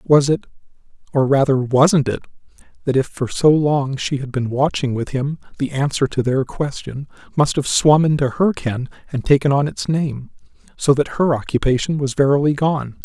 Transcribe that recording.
Was it, or rather wasn't it, that if for so long she had been watching with him, the answer to their question must have swum into her ken and taken on its name, so that her occupation was verily gone,